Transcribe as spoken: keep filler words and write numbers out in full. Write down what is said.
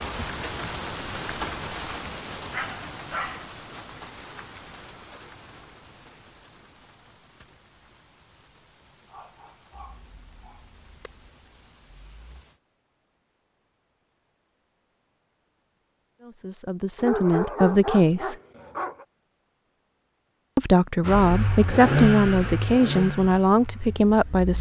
Of the sentiment of the case. Of Doctor Rob, excepting on those occasions when I longed to pick him up by the